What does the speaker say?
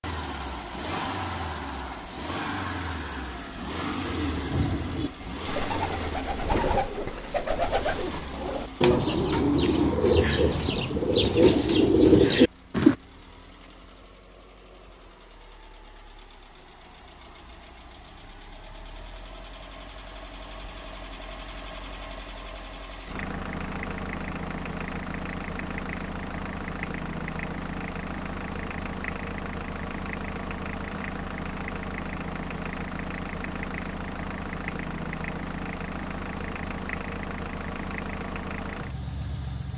(no speech)